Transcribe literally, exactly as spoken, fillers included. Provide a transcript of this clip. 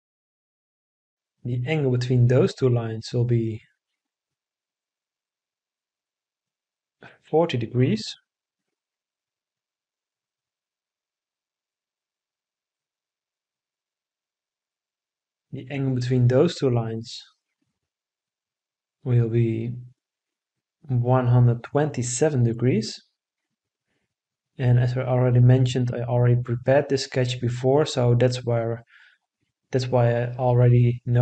The angle between those two lines will be forty degrees. The angle between those two lines will be one hundred twenty-seven degrees. And as I already mentioned, I already prepared this sketch before, so that's where that's why I already know